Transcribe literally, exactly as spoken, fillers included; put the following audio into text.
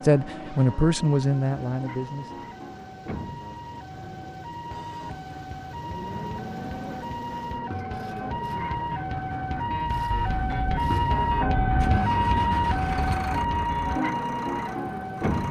Said when a person was in that line of business,